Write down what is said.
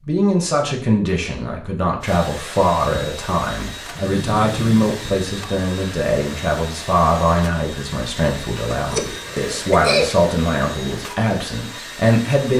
Being in such a condition I could not travel far at a time, I retired to remote places during the day and traveled as far by night as my strength would allow. This while I assaulted my uncle was absent, and had been